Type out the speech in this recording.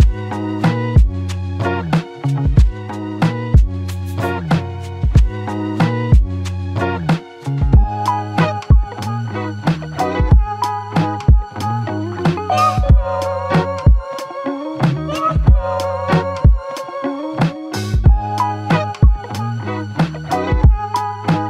(no speech)